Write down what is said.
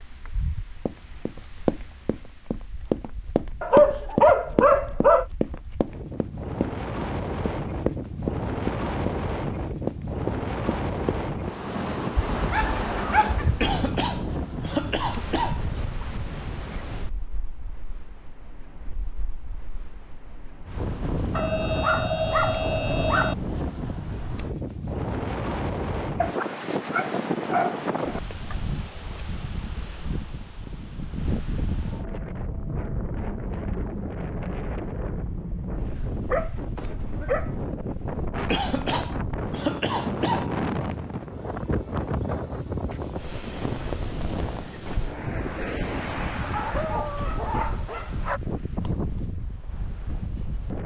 (no speech)